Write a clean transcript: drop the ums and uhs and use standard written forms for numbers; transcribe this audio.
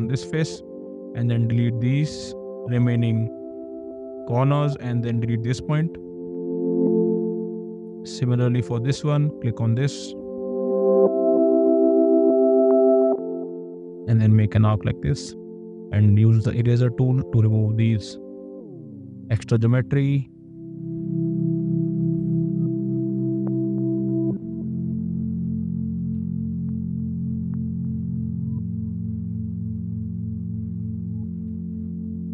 this face, and then delete these remaining corners, and then delete this point. Similarly for this one, click on this and then make an arc like this, and use the eraser tool to remove these extra geometry.